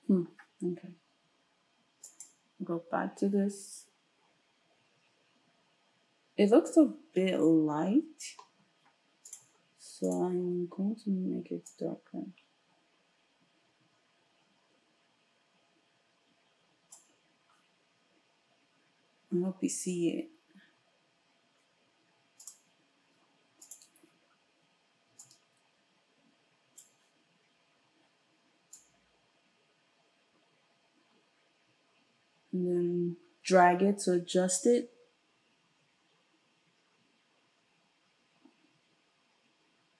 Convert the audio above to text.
Okay. Go back to this. It looks a bit light, so I'm going to make it darker. I hope you see it. And then drag it to adjust it.